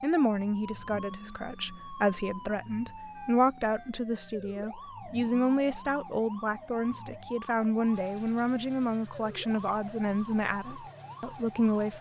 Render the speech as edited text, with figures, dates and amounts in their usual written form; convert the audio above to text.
In the morning he discarded his crutch, as he had threatened, and walked out to the studio, using only a stout old blackthorn stick he had found one day when rummaging among a collection of odds and ends in the attic, looking away